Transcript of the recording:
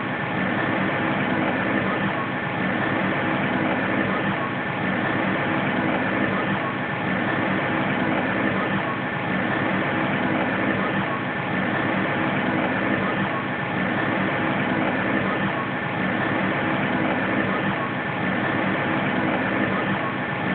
(no speech)